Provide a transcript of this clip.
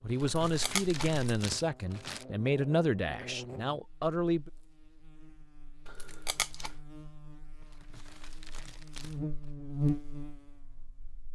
But he was on his feet again in a second and made another dash, now utterly...